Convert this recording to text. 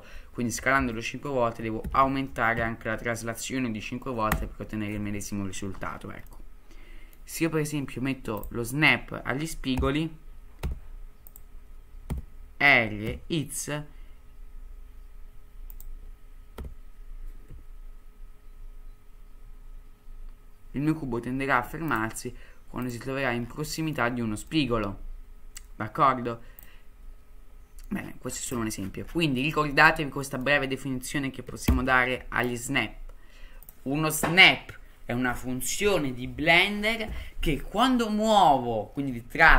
quindi scalandolo 5 volte devo aumentare anche la traslazione di 5 volte per ottenere il medesimo risultato. Ecco, se io per esempio metto lo snap agli spigoli, RX il mio cubo tenderà a fermarsi quando si troverà in prossimità di uno spigolo, d'accordo? Bene, questo è solo un esempio. Quindi ricordatevi questa breve definizione che possiamo dare agli snap. Uno snap è una funzione di Blender che quando muovo, quindi tratto